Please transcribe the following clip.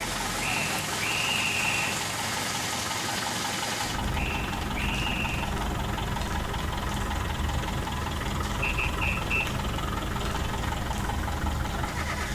(no speech)